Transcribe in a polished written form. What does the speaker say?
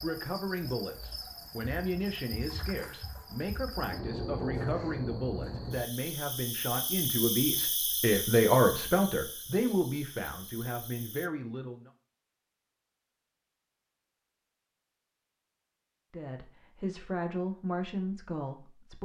Recovering bullets. When ammunition is scarce, make a practice of recovering the bullets that may have been shot into a beast. If they are of spelter, they will be found to have been very little dead. His fragile Martian skull